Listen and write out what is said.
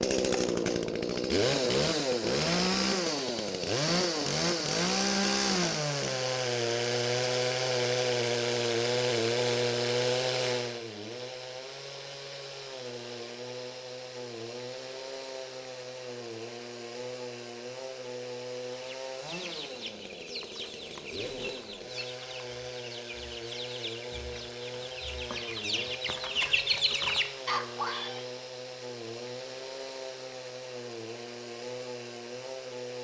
(no speech)